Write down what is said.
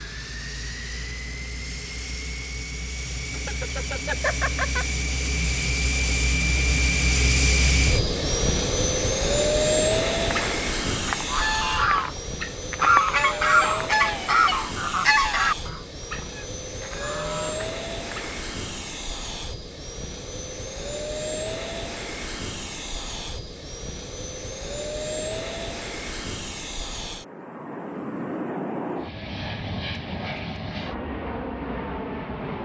(no speech)